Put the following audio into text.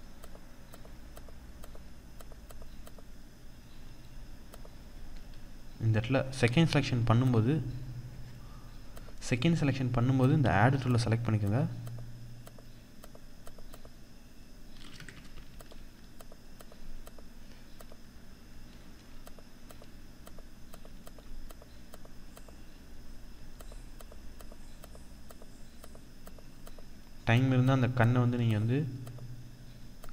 இந்த இடத்துல second selection பண்ணும்போது இந்த ஆட் டூலை செலக்ட் பண்ணிக்கோங்க. டைம் இருந்தால் அந்த கண்ணை வந்து நீங்கள் வந்து